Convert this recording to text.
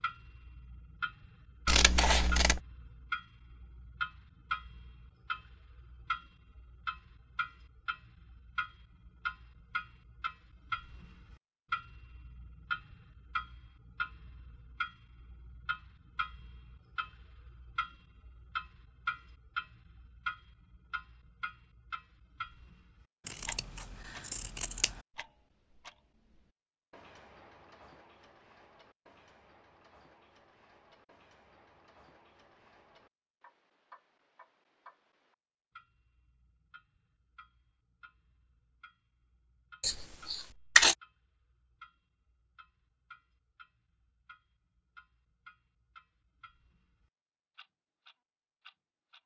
(no speech)